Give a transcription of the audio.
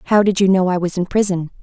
How did you know I was in prison?